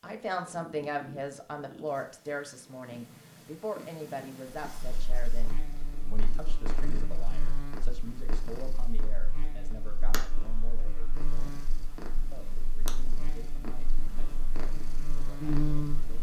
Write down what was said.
I found something of his on the floor upstairs this morning before anybody was up, said Sheridan. When he touched the strings of the lyre, such music stole upon the air as never God nor mortal heard before.